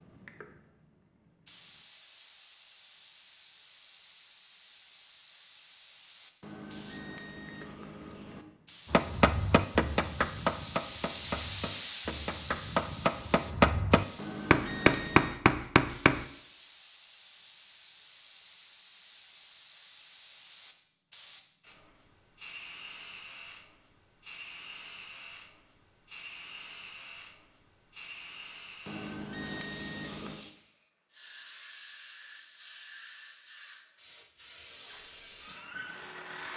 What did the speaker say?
(no speech)